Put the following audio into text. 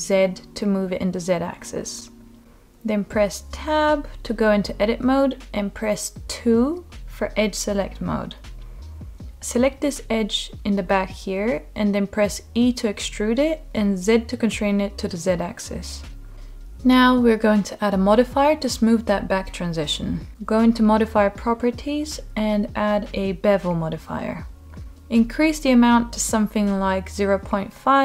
Z to move it in the Z axis. Then press Tab to go into edit mode and press 2 for edge select mode. Select this edge in the back here and then press E to extrude it and Z to constrain it to the Z axis. Now we're going to add a modifier to smooth that back transition. Go into modifier properties and add a bevel modifier. Increase the amount to something like 0.5